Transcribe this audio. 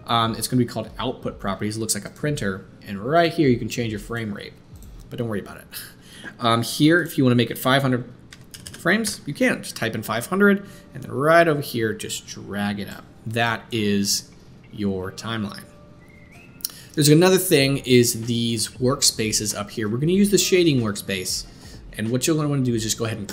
It's going to be called output properties. It looks like a printer. And right here, you can change your frame rate. But don't worry about it. Here, if you want to make it 500 frames, you can. Just type in 500. And then right over here, just drag it up. That is your timeline. There's another thing is these workspaces up here. We're going to use the shading workspace. And what you're going to want to do is just go ahead and